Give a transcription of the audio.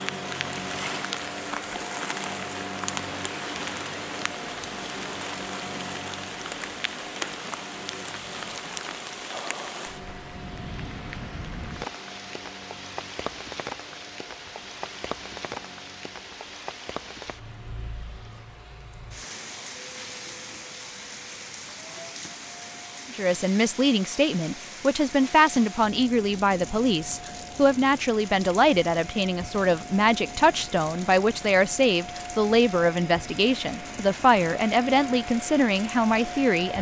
And misleading statement, which has been fastened upon eagerly by the police, who have naturally been delighted at obtaining a sort of magic touchstone by which they are saved the labor of investigation, the fire, and evidently considering how my theory and